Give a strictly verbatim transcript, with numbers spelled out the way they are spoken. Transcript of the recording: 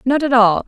Not at all.